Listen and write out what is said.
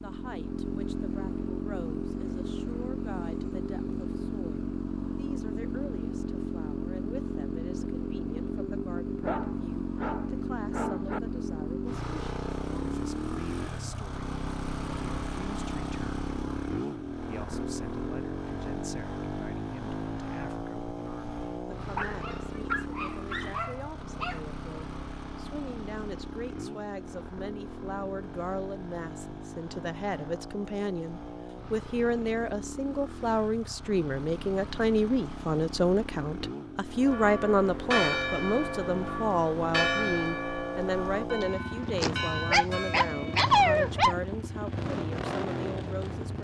The height to which the bracken grows is a sure guide to the depth of soil. These are the earliest to flower, and with them it is convenient from the garden point of view to class some of the desirable species. This grievous story refused to return. He also sent a letter to Genseric inviting him to go to Africa with an army. The Carnatic meets him with an exactly opposite way of going, swinging down its great swags of many-flowered garland masses into the head of its companion, with here and there a single flowering streamer making a tiny wreath on its own account. A few ripen on the plant, but most of them fall while green, and then ripen in a few days while lying on the ground. Cottage gardens, how pretty are some of the old roses grow.